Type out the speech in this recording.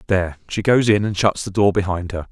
There, she goes in and shuts the door behind her.